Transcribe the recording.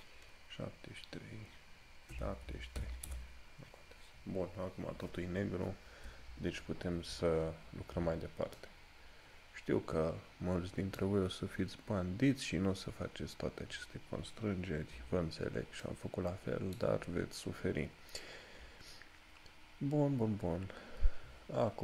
73. Bun, acum totul e negru, deci putem să lucrăm mai departe. Știu că mulți dintre voi o să fiți bandiți și nu o să faceți toate aceste constrângeri, vă înțeleg și am făcut la fel, dar veți suferi. Bun. Acum